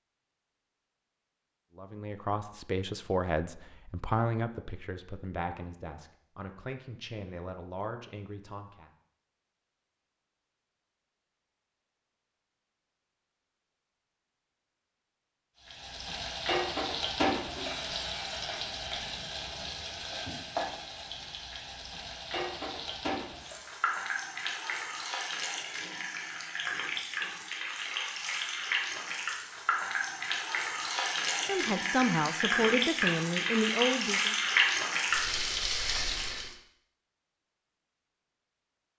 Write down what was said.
lovingly across the spacious foreheads, and piling up the pictures put them back in his desk. On a clanking chain they led a large, angry tomcat. Had somehow supported the family in the old Beacon.